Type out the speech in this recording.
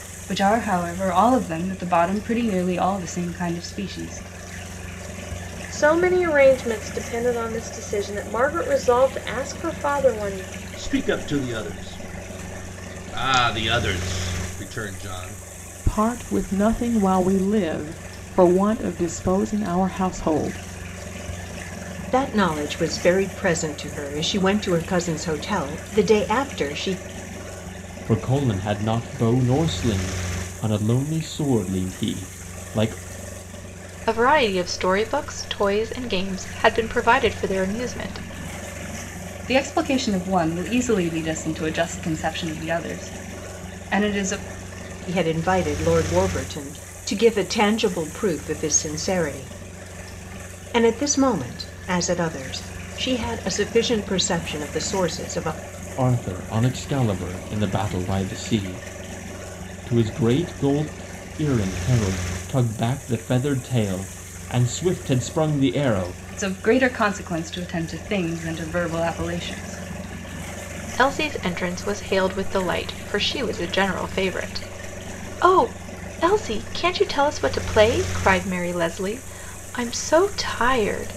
which are, however, all of them, at the bottom, pretty nearly all the same kind of species. So many arrangements depended on this decision that Margaret resolved to ask her father one day. Speak up to the others. Ah, the others, returned John. Part with nothing while we live, for want of disposing our household. That knowledge was very present to her as she went to her cousin's hotel the day after she... For Coleman had not bow nor sling, on a lonely sword leaned he, like... A variety of storybooks, toys, and games had been provided for their amusement. The explication of one will easily lead us into a just conception of the others, and it is He had invited Lord Warburton to give a tangible proof of his sincerity. And at this moment, as at others, she had a sufficient perception of the sources of Arthur on Excalibur in the battle by the sea. To his great gold earring Harold tugged back the feathered tail, and swift had sprung the arrow. It's of greater consequence to attend to things than to verbal appellations. Elsie's entrance was hailed with delight, for she was a general favorite. "Oh, Elsie, can't you tell us what to play?" cried Mary Leslie. "I'm so tired."